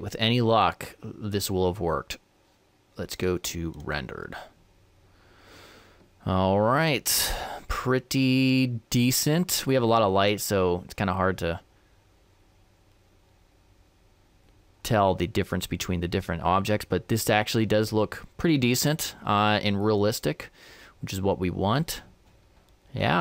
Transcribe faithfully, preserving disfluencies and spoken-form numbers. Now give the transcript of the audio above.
With any luck, this will have worked. Let's go to rendered. All right, pretty decent. We have a lot of light, so it's kind of hard to tell the difference between the different objects, but this actually does look pretty decent uh, and realistic, which is what we want. Yeah.